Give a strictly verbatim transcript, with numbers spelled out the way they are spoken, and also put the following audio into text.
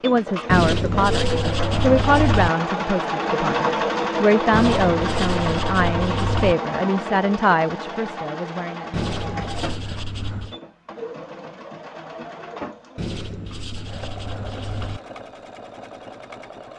It was his hour for pottering, so he pottered round to the postman's department, where he found the Ode examining eyeing with disfavour a new satin tie which Bristow was wearing at night.